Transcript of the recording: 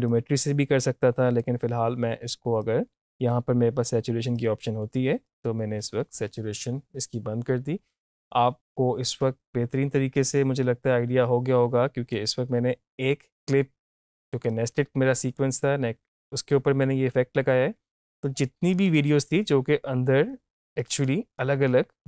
Dormitory से भी कर सकता था, लेकिन फ़िलहाल मैं इसको अगर यहाँ पर मेरे पास सैचुरेशन की ऑप्शन होती है तो मैंने इस वक्त सैचुरेशन इसकी बंद कर दी। आपको इस वक्त बेहतरीन तरीके से मुझे लगता है आइडिया हो गया होगा, क्योंकि इस वक्त मैंने एक क्लिप जो कि नेस्टेड मेरा सीक्वेंस था उसके ऊपर मैंने ये इफ़ेक्ट लगाया है। तो जितनी भी वीडियोस थी जो कि अंदर एक्चुअली अलग अलग